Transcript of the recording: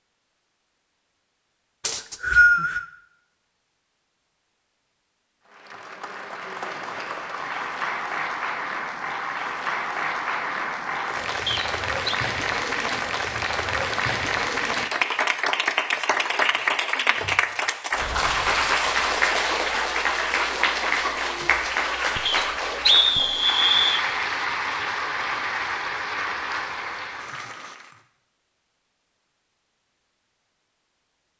(no speech)